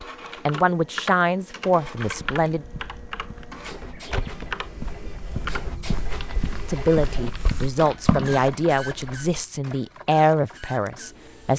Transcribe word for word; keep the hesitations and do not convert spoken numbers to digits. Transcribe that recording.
and one which shines forth in the splendid results from the idea which exists in the air of Paris, as